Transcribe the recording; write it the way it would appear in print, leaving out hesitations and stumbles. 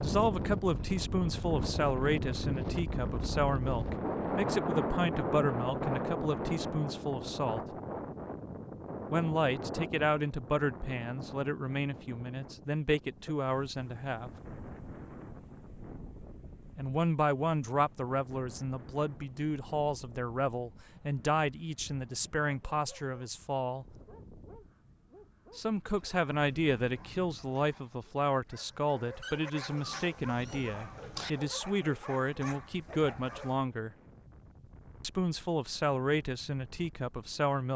Dissolve a couple of teaspoonsful of saleratus in a teacup of sour milk. Mix it with a pint of buttermilk and a couple of teaspoonsful of salt. When light, take it out into buttered pans, let it remain a few minutes, then bake it 2 hours and a half. And one by one dropped the revelers in the blood-bedewed halls of their revel, and died each in the despairing posture of his fall. Some cooks have an idea that it kills the life of a flower to scald it, but it is a mistaken idea. It is sweeter for it and will keep good much longer. A spoonful of saleratus in a teacup of sour milk.